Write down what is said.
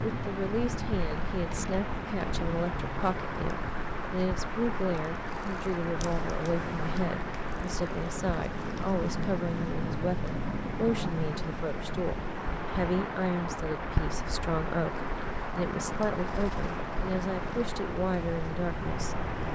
With the released hand he had snapped the catch of an electric pocket lamp, and in its blue glare he drew the revolver away from my head, and stepping aside, always covering me with his weapon, motioned me into the further store a heavy, iron studded piece of strong oak, and it was slightly open, and as I pushed it wider in the darkness.